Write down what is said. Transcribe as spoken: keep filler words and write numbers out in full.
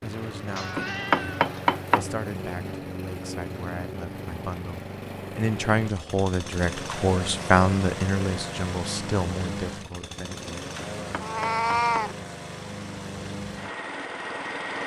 As it was now getting, I started back to the lakeside where I had left my bundle, and in trying to hold a direct course, found the interlaced jungle still more difficult than it did.